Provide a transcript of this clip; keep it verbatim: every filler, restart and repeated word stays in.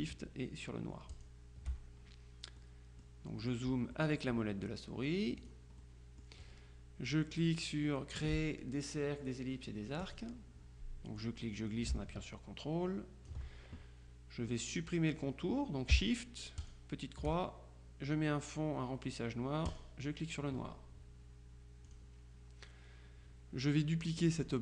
shift et sur le noir. Donc je zoome avec la molette de la souris. Je clique sur créer des cercles, des ellipses et des arcs. Donc je clique, je glisse en appuyant sur contrôle. Je vais supprimer le contour, donc shift, petite croix, je mets un fond, un remplissage noir, je clique sur le noir. Je vais dupliquer cet objet